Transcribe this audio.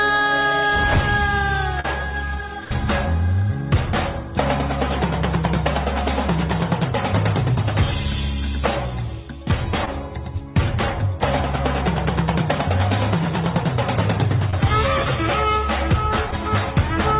(no speech)